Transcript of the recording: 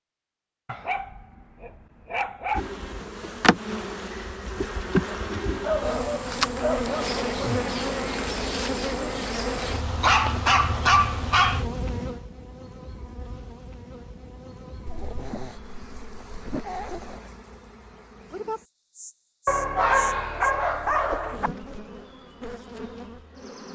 What about